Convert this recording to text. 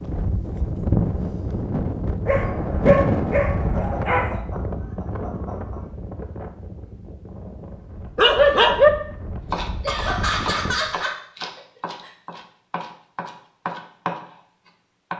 (no speech)